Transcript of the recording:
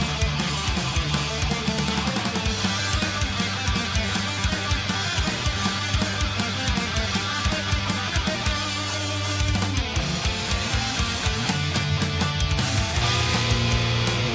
(no speech)